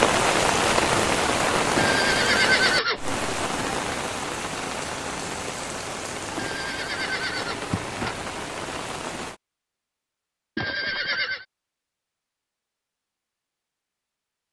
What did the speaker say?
(no speech)